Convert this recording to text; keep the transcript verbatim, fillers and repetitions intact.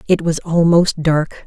It was almost dark.